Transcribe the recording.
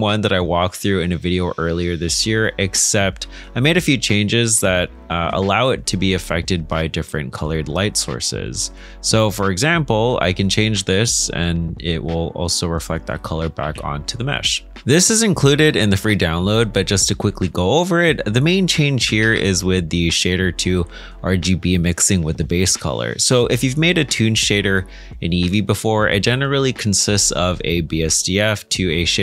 one that I walked through in a video earlier this year, except I made a few changes that allow it to be affected by different colored light sources. So for example, I can change this and it will also reflect that color back onto the mesh. This is included in the free download, but just to quickly go over it, the main change here is with the shader to RGB mixing with the base color. So if you've made a toon shader in Eevee before, it generally consists of a BSDF to a shader